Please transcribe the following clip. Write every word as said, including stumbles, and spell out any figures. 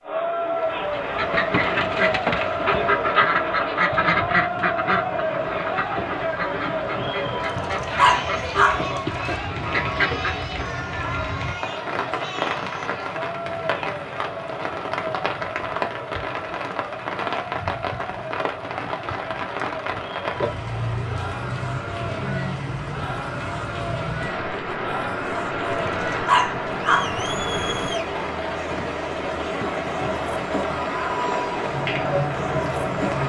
(no speech)